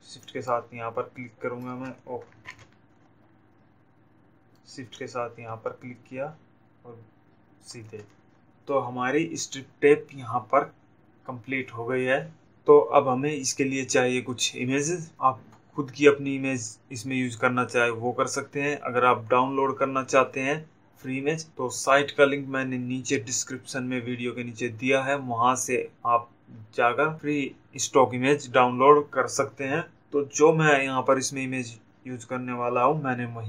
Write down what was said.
Shift के साथ यहाँ पर क्लिक करूँगा मैं। ओह, शिफ्ट के साथ यहाँ पर क्लिक किया और सीधे, तो हमारी स्ट्रिप टेप यहाँ पर कंप्लीट हो गई है। तो अब हमें इसके लिए चाहिए कुछ इमेजेस। आप खुद की अपनी इमेज इसमें यूज करना चाहे वो कर सकते हैं। अगर आप डाउनलोड करना चाहते हैं फ्री इमेज, तो साइट का लिंक मैंने नीचे डिस्क्रिप्शन में वीडियो के नीचे दिया है, वहां से आप जाकर फ्री स्टॉक इमेज डाउनलोड कर सकते हैं। तो जो मैं यहाँ पर इसमें इमेज यूज करने वाला हूँ, मैंने